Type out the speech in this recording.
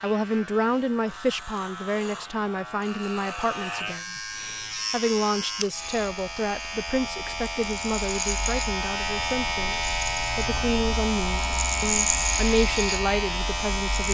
I will have him drowned in my fish pond the very next time I find him in my apartments again." Having launched this terrible threat, the Prince expected his mother would be frightened out of her senses, but the Queen was unmoved. A nation delighted with the presence of a